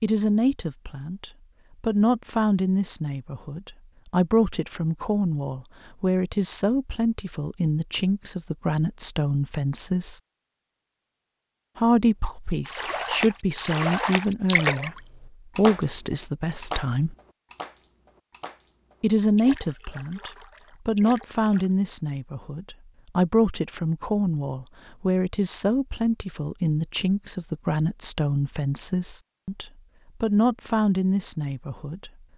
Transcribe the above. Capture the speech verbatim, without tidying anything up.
It is a native plant, but not found in this neighbourhood. I brought it from Cornwall, where it is so plentiful in the chinks of the granite stone fences. Hardy poppies should be sown even earlier. August is the best time. It is a native plant, but not found in this neighbourhood. I brought it from Cornwall, where it is so plentiful in the chinks of the granite stone fences, but not found in this neighbourhood.